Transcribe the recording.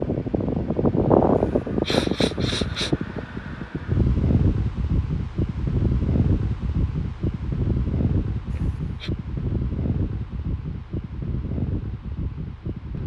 (no speech)